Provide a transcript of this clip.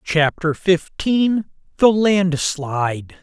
Chapter 15, The Landslide.